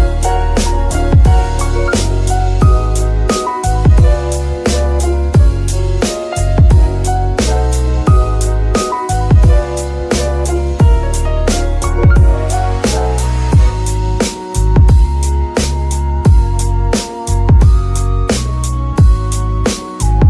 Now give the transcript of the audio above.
(no speech)